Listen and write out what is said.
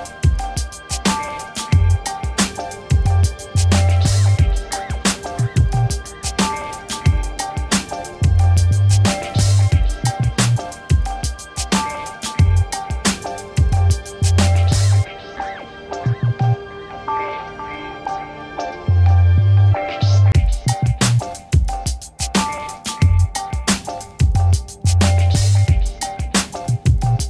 (no speech)